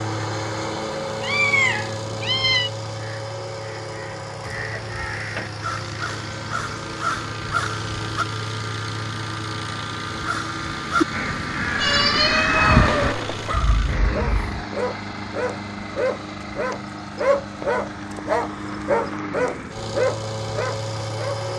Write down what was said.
(no speech)